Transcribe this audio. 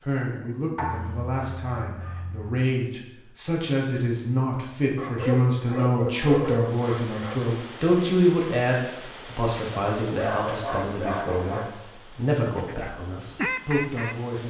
Hearn, we looked at them for the last time, and a rage, such as it is not fit for humans to know, choked our voice in our throat. Don't you, he would add, apostrophizing the helpless bundle before me, never go back on us. Choked our voice